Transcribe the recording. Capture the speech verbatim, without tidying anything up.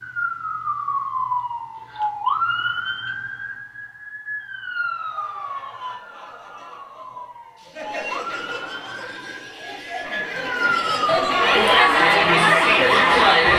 (no speech)